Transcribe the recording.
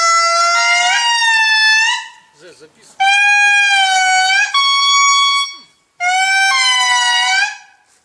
(no speech)